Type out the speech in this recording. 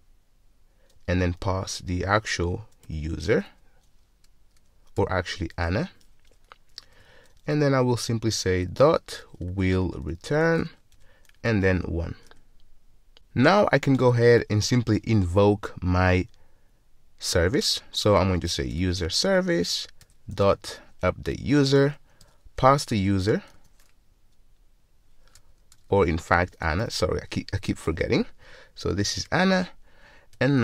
and then pass the actual user, or actually Anna, and then I will simply say dot will return and then 1. Now I can go ahead and simply invoke my service. So I'm going to say user service dot update user, pass the user, or in fact Anna, sorry, I keep forgetting. So this is Anna, and